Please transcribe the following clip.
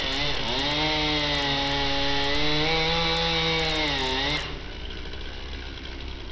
(no speech)